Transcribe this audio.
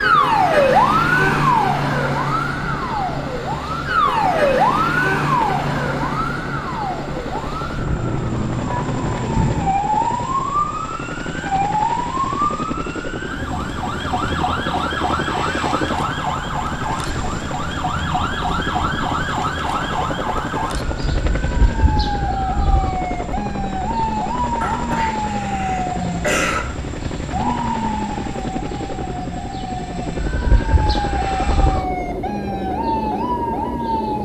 (no speech)